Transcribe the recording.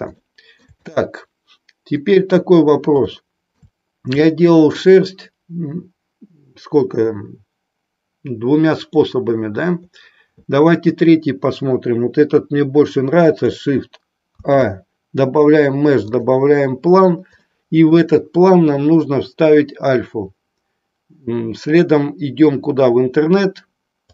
там. Так, теперь такой вопрос. Я делал шерсть, сколько, 2 способами, да? Давайте третий посмотрим. Вот этот мне больше нравится, Shift-A. Добавляем Mesh, добавляем план. И в этот план нам нужно вставить альфу. Следом идем куда? В интернет.